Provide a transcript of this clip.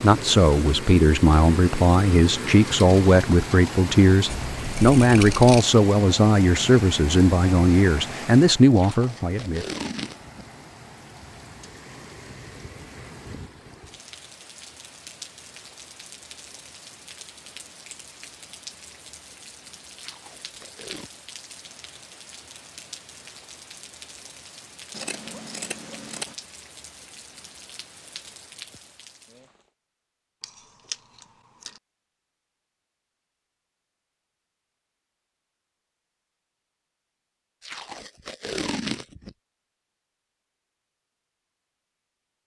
"Not so," was Peter's mild reply, his cheeks all wet with grateful tears. "No man recalls so well as I your services in bygone years, and this new offer, I admit."